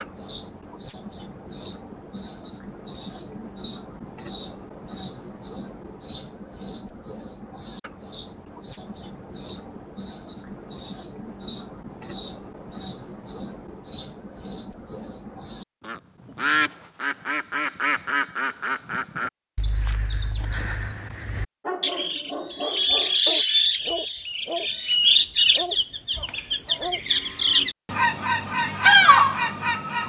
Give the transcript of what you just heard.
(no speech)